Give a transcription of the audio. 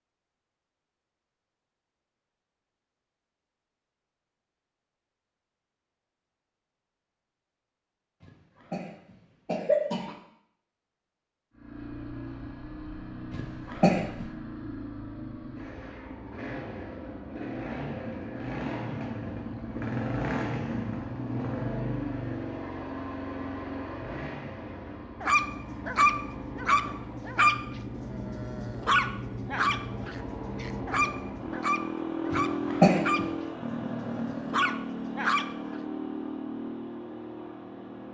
(no speech)